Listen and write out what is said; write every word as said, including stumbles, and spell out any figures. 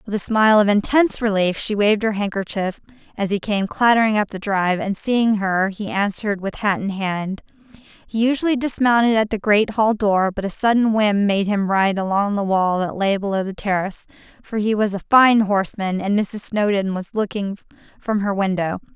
With a smile of intense relief, she waved her handkerchief as he came clattering up the drive, and seeing her, he answered with hat in hand. He usually dismounted at the great hall door, but a sudden whim made him ride along the wall that lay below the terrace, for he was a fine horseman, and Missus Snowdon was looking from her window.